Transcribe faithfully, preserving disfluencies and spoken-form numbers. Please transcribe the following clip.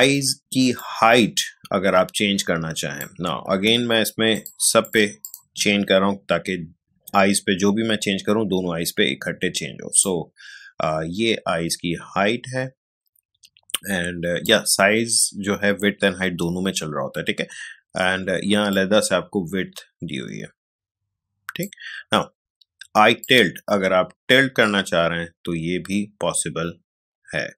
Size की height अगर आप चेंज करना चाहें, ना अगेन मैं इसमें सब पे चेंज कर रहा हूँ ताकि आइज पे जो भी मैं चेंज करूँ दोनों आइज पे इकट्ठे चेंज हो। सो so, ये आइज की हाइट है एंड या साइज जो है विड्थ एंड हाइट दोनों में चल रहा होता है, ठीक है। एंड यहाँ अलहदा से आपको विड्थ दी हुई है, ठीक। नाउ आई टिल्ट, अगर आप टिल्ट करना चाह रहे हैं तो ये भी पॉसिबल है।